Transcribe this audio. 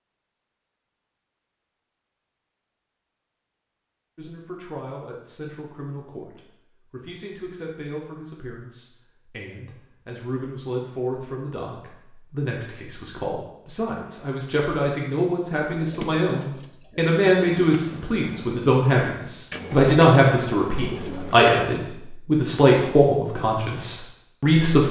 Prisoner for trial at the Central Criminal Court, refusing to accept bail for his appearance, and, as Reuben was led forth from the dock, the next case was called. Besides, I was jeopardizing no one's happiness but my own, and a man may do as he pleases with his own happiness. But I did not have this to repeat, I added, with a slight qualm of conscience. Wreaths of